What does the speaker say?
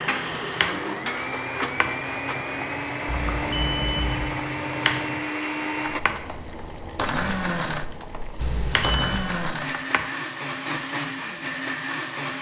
(no speech)